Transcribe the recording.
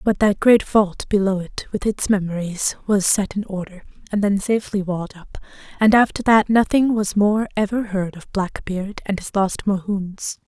But that great vault below it, with its memories, was set in order, and then safely walled up, and after that nothing was more ever heard of Blackbeard and his lost Mohuns.